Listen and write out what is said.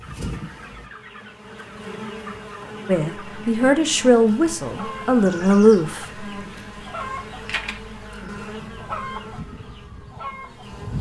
where he heard a shrill whistle a little aloof.